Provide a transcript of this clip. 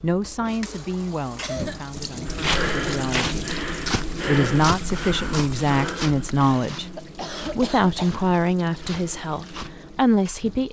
No science of being well can be founded on perfect physiology. It is not sufficiently exact in its knowledge. Without inquiring after his health, unless he be